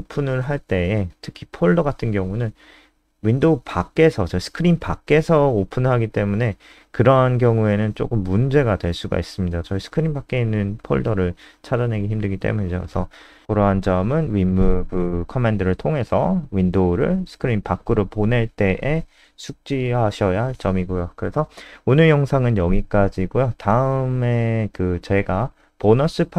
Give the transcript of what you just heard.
오픈을 할 때 특히 폴더 같은 경우는 윈도우 밖에서, 저 스크린 밖에서 오픈하기 때문에 그러한 경우에는 조금 문제가 될 수가 있습니다. 저희 스크린 밖에 있는 폴더를 찾아내기 힘들기 때문이죠. 그래서 그러한 점은 remove 커맨드를 통해서 윈도우를 스크린 밖으로 보낼 때에 숙지하셔야 할 점이고요. 그래서 오늘 영상은 여기까지고요. 다음에 제가 보너스